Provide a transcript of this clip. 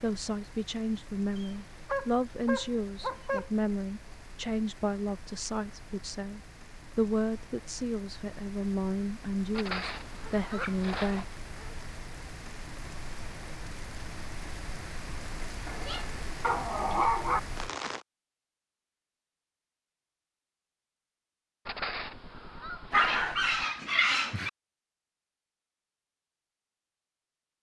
Those sights be changed for memory. Love endures, like memory, changed by love to sight, would say. The word that seals forever mine and yours, the heavenly day.